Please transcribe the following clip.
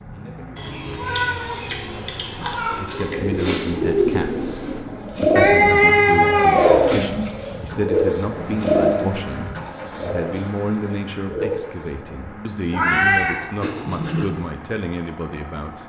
Let's get rid of the dead cats. But this has nothing to do with purification. He said it had not been like washing. It had been more in the nature of excavating. Tuesday evening that it's not much good my telling anybody about.